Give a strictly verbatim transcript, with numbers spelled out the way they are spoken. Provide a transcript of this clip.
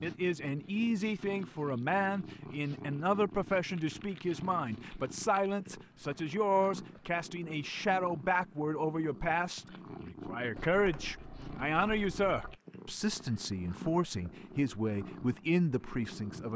It is an easy thing for a man in another profession to speak his mind, but silence, such as yours, casting a shadow backward over your past, require courage. I honor you, sir." Persistency in forcing his way within the precincts of